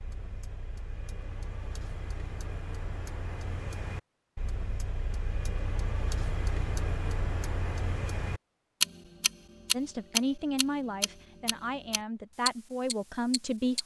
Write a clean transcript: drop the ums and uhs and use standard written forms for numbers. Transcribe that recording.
Of anything in my life, then I am that boy will come to be